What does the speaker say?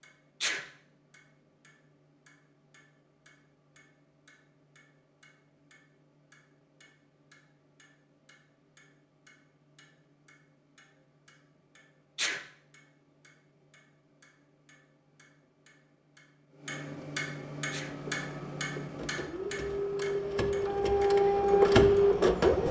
(no speech)